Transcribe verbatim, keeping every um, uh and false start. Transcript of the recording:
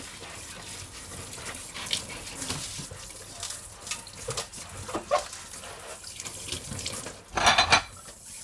(no speech)